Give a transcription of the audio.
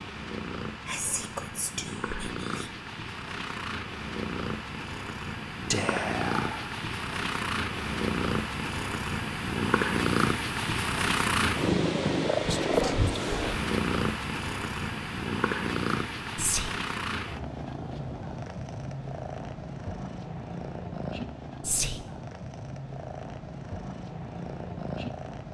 Has sequence 2 in Dare.